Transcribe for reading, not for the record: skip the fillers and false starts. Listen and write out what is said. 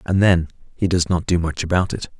and then he does not do much about it.